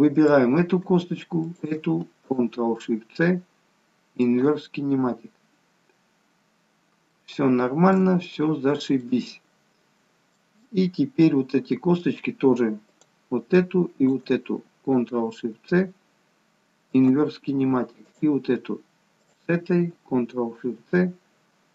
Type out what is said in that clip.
Выбираем эту косточку, эту, Ctrl-Shift-C, Inverse Kinematic. Все нормально, все зашибись. И теперь вот эти косточки тоже, вот эту и вот эту, Ctrl-Shift-C, Inverse Kinematic. И вот эту с этой, Ctrl-Shift-C,